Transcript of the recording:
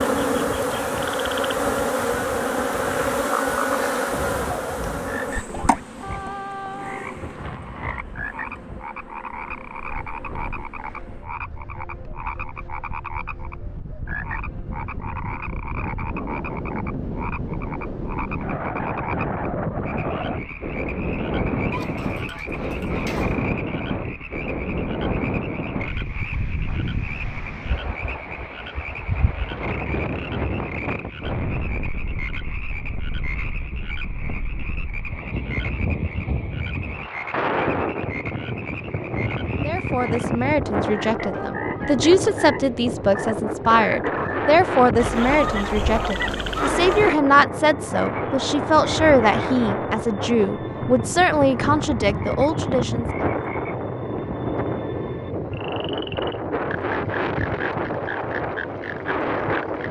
Therefore, the Samaritans rejected them. The Jews accepted these books as inspired. Therefore, the Samaritans rejected them. The Savior had not said so, but she felt sure that he, as a Jew, would certainly contradict the old traditions of